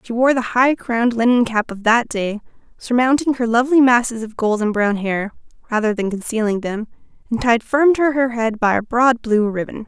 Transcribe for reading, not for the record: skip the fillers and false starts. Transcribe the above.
She wore the high-crowned linen cap of that day, surmounting her lovely masses of golden brown hair, rather than concealing them, and tied firm to her head by a broad blue ribbon.